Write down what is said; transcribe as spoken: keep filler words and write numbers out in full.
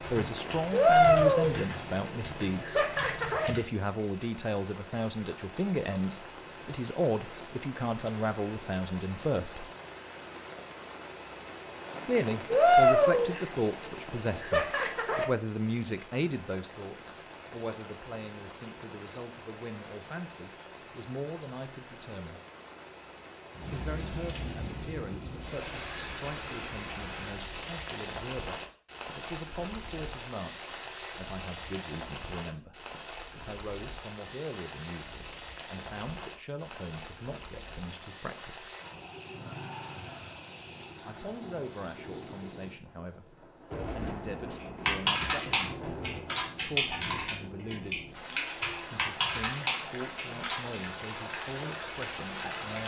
There is a strong family resemblance about misdeeds, and if you have all the details of a thousand at your finger ends, it is odd if you can't unravel the thousand and first. Clearly, they reflected the thoughts which possessed him, but whether the music aided those thoughts, or whether the playing was simply the result of a whim or fancy, was more than I could determine. His very person and appearance were such as to strike the attention of the most casual observer, but it was upon the fourth of March, as I have good reason to remember, that I rose somewhat earlier than usual, and found that Sherlock Holmes had not yet finished his breakfast. I pondered over our short conversation, however, and endeavoured to draw my deductions from it, for, as I have alluded, to his thin, hawk-like nose gave his whole expression an air